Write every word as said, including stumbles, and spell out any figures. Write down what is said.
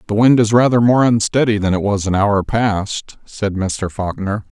"The wind is rather more unsteady than it was an hour past," said Mister Faulkner.